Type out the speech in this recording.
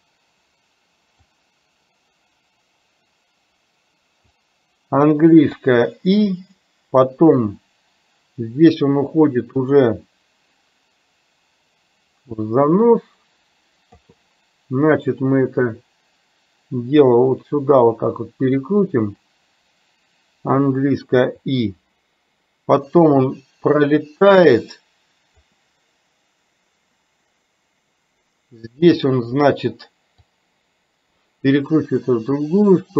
английское «и», потом здесь он уходит уже в занос. Значит, мы это дело вот сюда вот так вот перекрутим. Английское «и». Потом он пролетает. Здесь он, значит, перекручивается в другую сторону.